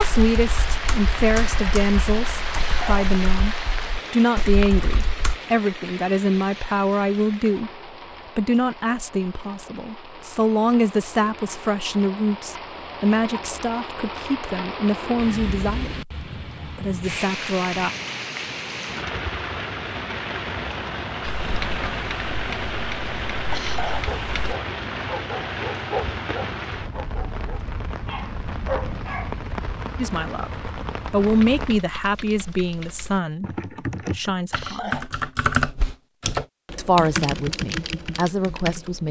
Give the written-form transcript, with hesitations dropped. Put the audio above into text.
"Sweetest and fairest of damsels," cried the man, "do not be angry. Everything that is in my power I will do, but do not ask the impossible. So long as the sap was fresh in the roots, the magic stuff could keep them in the forms you desired. But as the sap dried up, is my love, but will make me the happiest being the sun shines upon." As far as that with me, as the request was made